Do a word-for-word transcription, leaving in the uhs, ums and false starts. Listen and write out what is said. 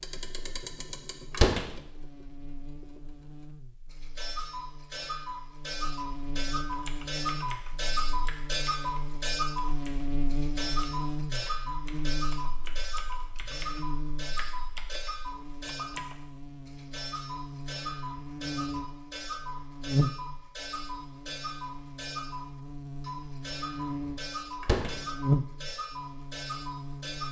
(no speech)